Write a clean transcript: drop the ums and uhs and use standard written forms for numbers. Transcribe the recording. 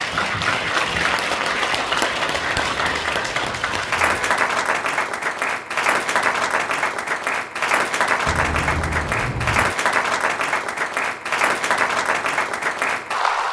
(no speech)